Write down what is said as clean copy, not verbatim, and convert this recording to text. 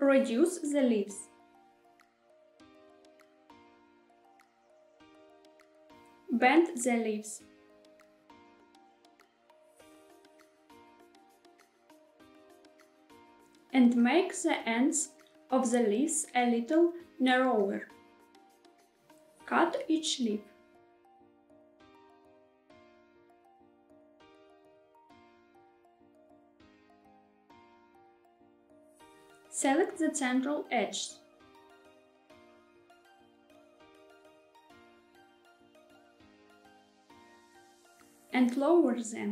Reduce the leaves. Bend the leaves. And make the ends of the leaves a little narrower. Cut each leaf. Select the central edge. And lower them.